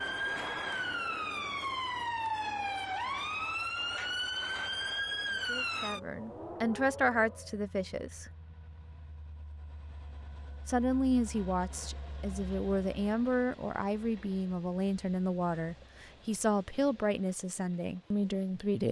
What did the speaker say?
Tavern, and trust our hearts to the fishes. Suddenly, as he watched, as if it were the amber or ivory beam of a lantern in the water, he saw a pale brightness ascending. During 3 days.